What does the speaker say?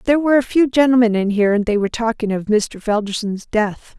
There were a few gentlemen in here, and they were talking of Mr. Felderson's death.